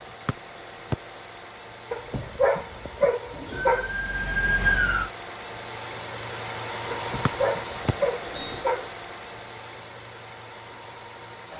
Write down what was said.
(no speech)